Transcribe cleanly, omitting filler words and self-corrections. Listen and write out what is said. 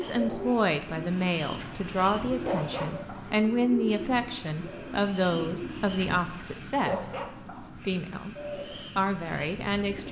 employed by the males to draw the attention and win the affection of those of the opposite sex, females, are varied and extremely